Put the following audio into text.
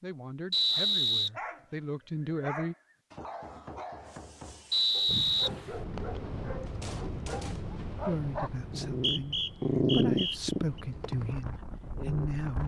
They wandered everywhere. They looked into every... worried about something, but I have spoken to him, and now